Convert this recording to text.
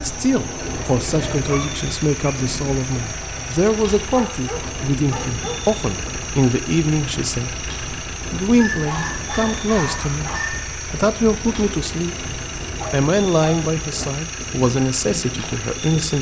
Still, for such contradictions make up the soul of man. There was a conflict within him. Often, in the evening, she said, "Gwynplaine, come close to me. That will put me to sleep." A man lying by her side was a necessity to her innocent